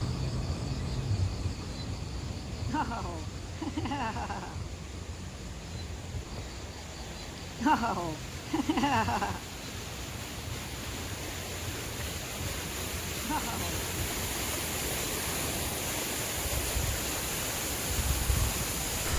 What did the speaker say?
Oh. Oh.